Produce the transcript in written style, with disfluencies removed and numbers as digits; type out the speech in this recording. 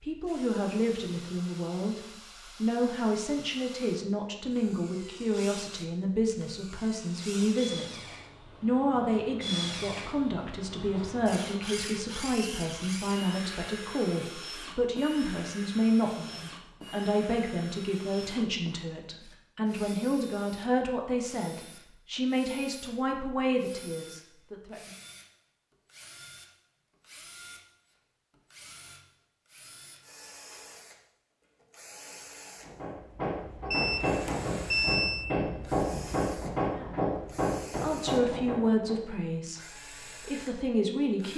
People who have lived a little in the world know how essential it is not to mingle with curiosity in the business of persons whom you visit, nor are they ignorant what conduct is to be observed in case we surprise persons by an unexpected call, but young persons may not know, and I beg them to give their attention to it. And when Hildegard heard what they said, she made haste to wipe away the tears that threatened. Answer a few words of praise. If the thing is really cute,